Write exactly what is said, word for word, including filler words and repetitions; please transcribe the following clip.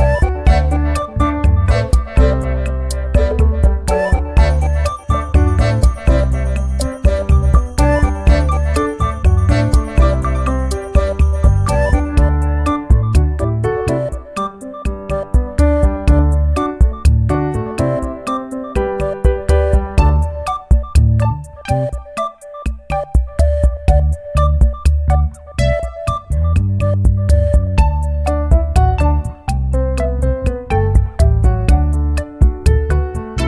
(no speech)